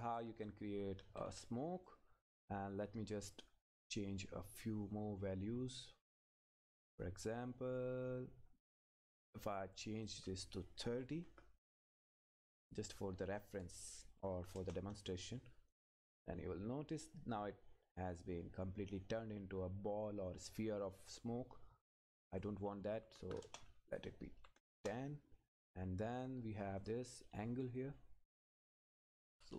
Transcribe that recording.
how you can create a smoke. And let me just change a few more values. For example, if I change this to 30, just for the reference or for the demonstration, then you will notice now it has been completely turned into a ball or sphere of smoke. I don't want that, so let it be 10. And then we have this angle here, so